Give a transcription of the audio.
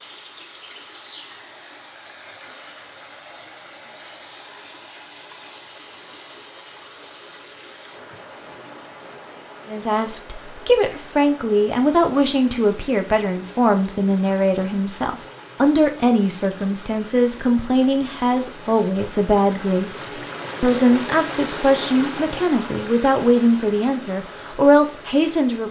Is asked, give it frankly and without wishing to appear better informed than the narrator himself. Under any circumstances, complaining has always a bad grace. Persons ask this question mechanically without waiting for the answer, or else hasten to